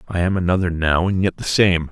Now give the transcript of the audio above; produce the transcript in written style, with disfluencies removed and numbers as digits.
I am another now and yet the same.